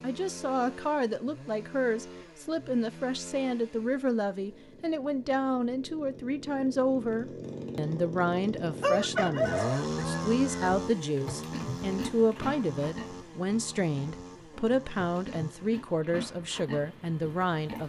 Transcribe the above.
I just saw a car that looked like hers slip in the fresh sand at the river levee, and it went down and 2 or 3 times over. And the rind of fresh lemons, squeeze out the juice, and to a pint of it, when strained, put 1 1/4 pound of sugar and the rind of